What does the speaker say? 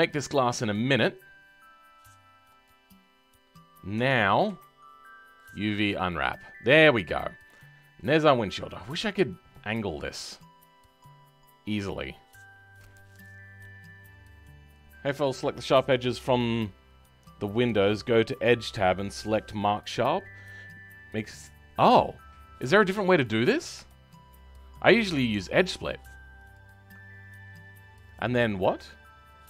Make this glass in a minute. Now, UV unwrap. There we go. And there's our windshield. I wish I could angle this easily. Hey, folks, select the sharp edges from the windows. Go to Edge tab and select Mark Sharp. Oh, is there a different way to do this? I usually use Edge Split. And then what?